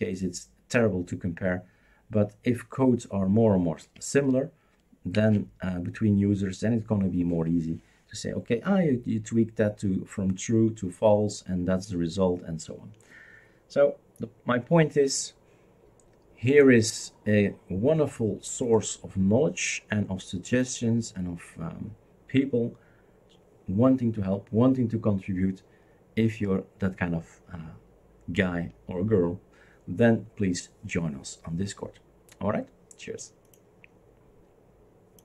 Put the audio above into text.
case it's terrible to compare. But if codes are more and more similar, then between users, then it's going to be more easy to say, okay, you tweak that from true to false, and that's the result, and so on. So my point is, here is a wonderful source of knowledge and of suggestions and of people wanting to help, wanting to contribute. If you're that kind of guy or girl, then please join us on Discord. All right, cheers.